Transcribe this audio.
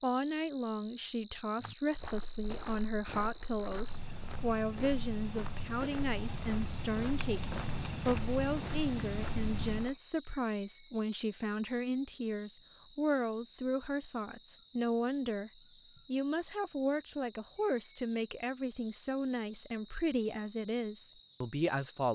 All night long she tossed restlessly on her hot pillows, while visions of pounding ice and stirring cake, of Will's anger and Janet's surprise when she found her in tears, whirled through her thoughts. No wonder. You must have worked like a horse to make everything so nice and pretty as it is. It will be as follows.